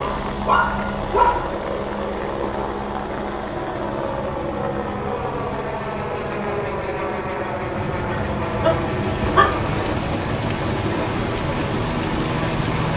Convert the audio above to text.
(no speech)